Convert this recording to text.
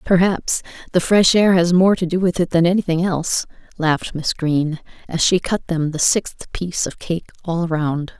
"Perhaps the fresh air has more to do with it than anything else," laughed Miss Green, as she cut them the 6th piece of cake all round.